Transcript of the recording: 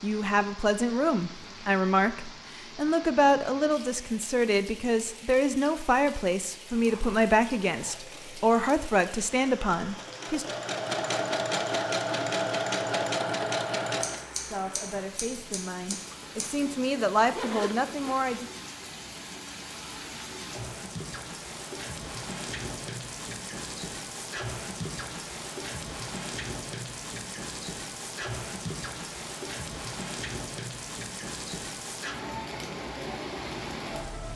"You have a pleasant room," I remark, and look about a little disconcerted because there is no fireplace for me to put my back against, or hearthrug to stand upon. Self a better face than mine. It seemed to me that life could hold nothing more